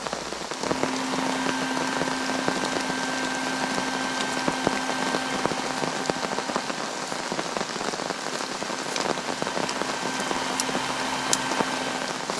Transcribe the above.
(no speech)